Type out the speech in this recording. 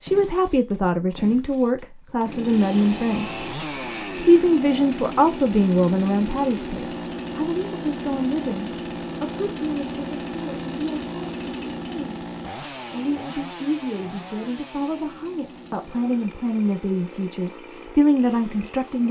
She was happy at the thought of returning to work, classes, and Redmond friends. Pleasing visions were also being woven around Patty's place. I believe it was going with her. A good deal of it would be easier to be good and to follow the Hyatts about planning their baby futures, feeling that I'm constructing